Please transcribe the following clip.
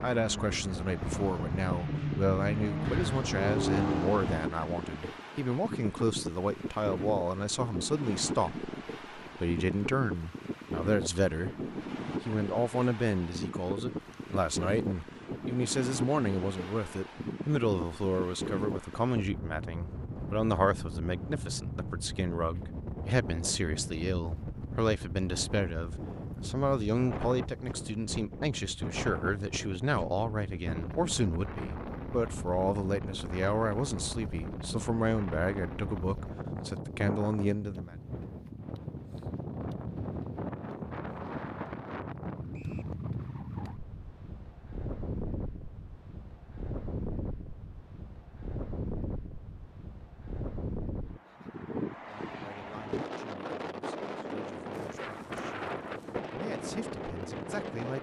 I'd asked questions the night before, but now, well, I knew quite as much as and more than I wanted. He'd been walking close to the white tiled wall, and I saw him suddenly stop. But he didn't turn. Now there's Vetter. He went off on a bend, as he calls it, last night, and even he says this morning it wasn't worth it. The middle of the floor was covered with a common jute matting, but on the hearth was a magnificent leopard skin rug. He had been seriously ill. Her life had been despaired of. Somehow the young Polytechnic student seemed anxious to assure her that she was now all right again, or soon would be. But for all the lateness of the hour, I wasn't sleepy, so from my own bag I took a book, set the candle on the end of the mat. Safety pins exactly like